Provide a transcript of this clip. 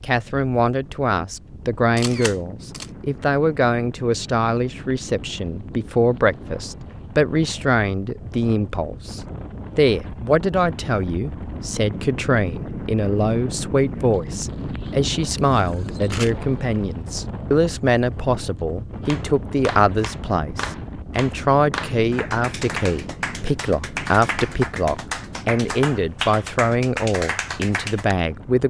Catherine wanted to ask the Graham girls if they were going to a stylish reception before breakfast, but restrained the impulse. "There, what did I tell you?" said Katrine in a low, sweet voice as she smiled at her companions. In the coolest manner possible, he took the other's place and tried key after key, picklock after picklock, and ended by throwing all into the bag with a